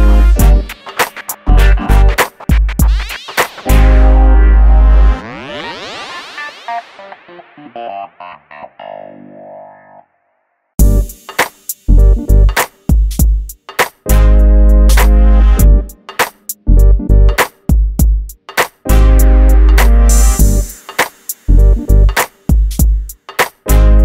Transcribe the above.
(no speech)